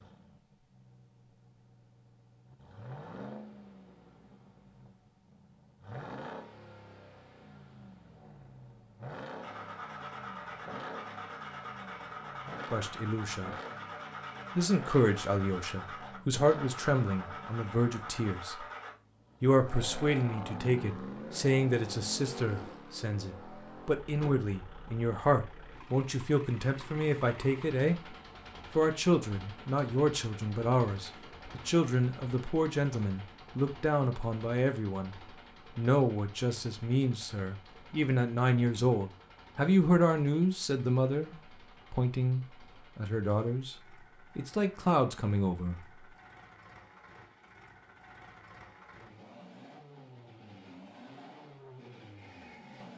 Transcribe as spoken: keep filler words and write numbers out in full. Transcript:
crushed Ilyusha. This encouraged Alyosha, whose heart was trembling on the verge of tears. "You are persuading me to take it, saying that it's a sister sends it. But inwardly, in your heart, won't you feel contempt for me if I take it, eh? For our children, not your children but ours, the children of the poor gentleman, looked down upon by everyone, know what justice means, sir, even at nine years old. Have you heard our news?" said the mother, pointing at her daughters. "It's like clouds coming over."